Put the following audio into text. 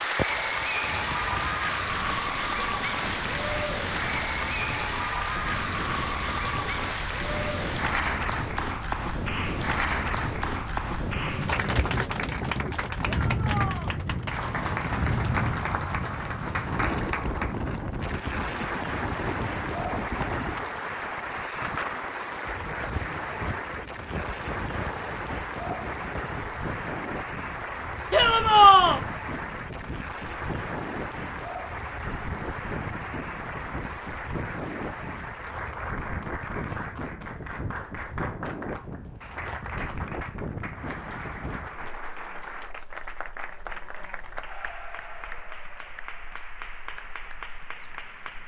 (no speech)